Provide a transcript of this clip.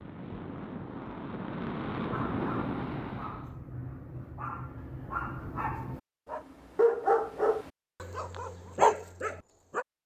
(no speech)